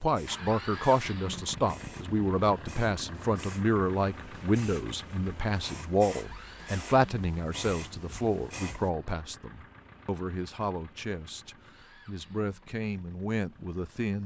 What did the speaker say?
Twice Barker cautioned us to stop as we were about to pass in front of mirror-like windows in the passage wall, and flattening ourselves to the floor, we crawled past them. Over his hollow chest his breath came and went with a thin,